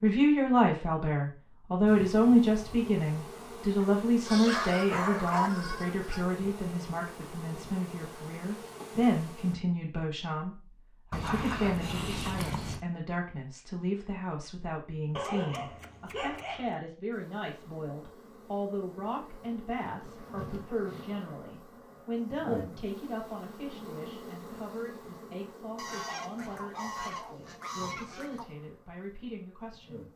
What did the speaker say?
Review your life, Albert. Although it is only just beginning, did a lovely summer's day ever dawn with greater purity than has marked the commencement of your career? Then, continued Beauchamp, I took advantage of the silence and the darkness to leave the house without being seen. A fat cat is very nice boiled, although rock and bass are preferred generally. When done, take it up on a fish dish and cover it with egg sauce with warm butter and parsley. We'll facilitate it by repeating the question.